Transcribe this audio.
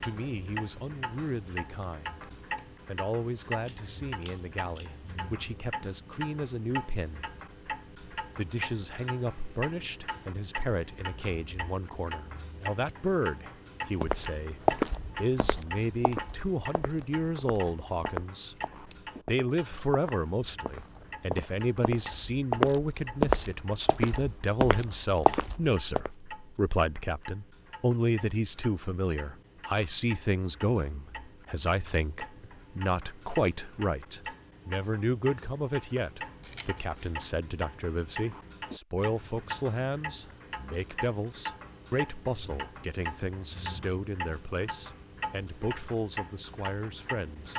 To me he was unweariedly kind, and always glad to see me in the galley, which he kept as clean as a new pin, the dishes hanging up burnished, and his parrot in a cage in one corner. "Now that bird," he would say, "is, maybe, 200 years old, Hawkins. They live forever mostly, and if anybody's seen more wickedness it must be the devil himself." "No, sir," replied the captain, "only that he's too familiar. I see things going, as I think, not quite right." "Never knew good come of it yet," the captain said to Dr. Livesey. "Spoil forecastle hands, make devils. Great bustle getting things stowed in their place, and boatfuls of the Squire's friends